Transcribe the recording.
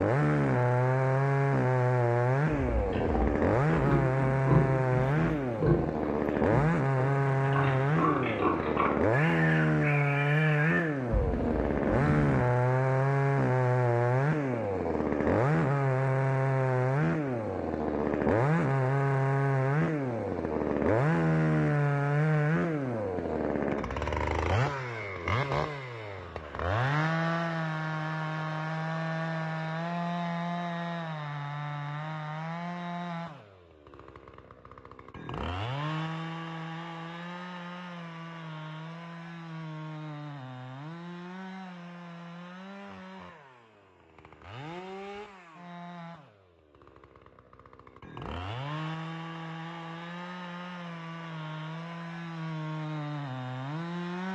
(no speech)